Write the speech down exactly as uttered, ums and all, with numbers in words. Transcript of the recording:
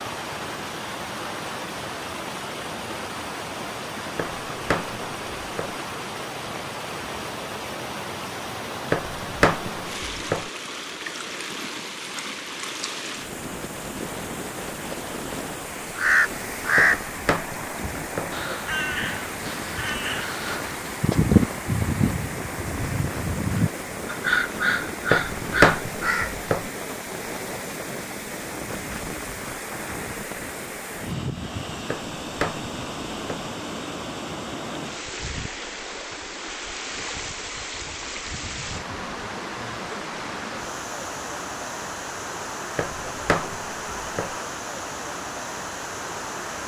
(no speech)